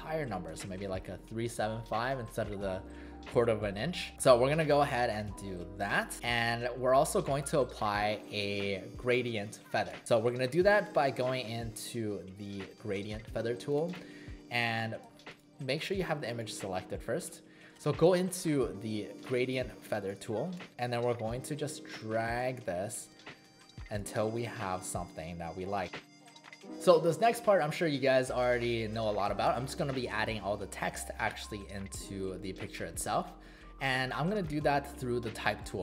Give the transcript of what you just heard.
higher number, so maybe like a 375 instead of the 1/4 inch. So we're gonna go ahead and do that, and we're also going to apply a gradient feather. So we're gonna do that by going into the gradient feather tool, and make sure you have the image selected first. So go into the gradient feather tool, and then we're going to just drag this until we have something that we like. So this next part, I'm sure you guys already know a lot about. I'm just gonna be adding all the text actually into the picture itself. And I'm gonna do that through the type tool.